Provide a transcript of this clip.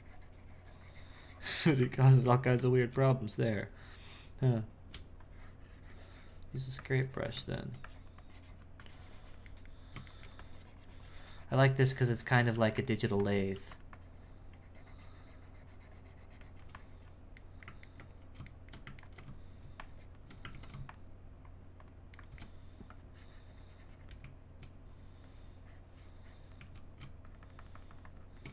It causes all kinds of weird problems there. Huh. Use a scrape brush then. I like this because it's kind of like a digital lathe.